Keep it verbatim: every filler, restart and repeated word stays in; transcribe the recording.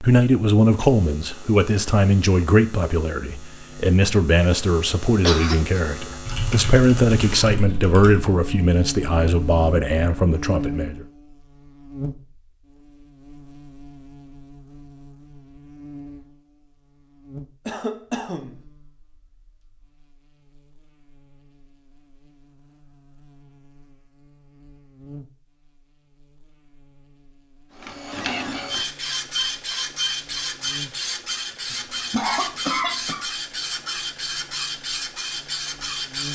Who Knight was one of Coleman's, who at this time enjoyed great popularity, and Mister Bannister supported the leading character. This parenthetic excitement diverted for a few minutes the eyes of Bob and Anne from the trumpet major.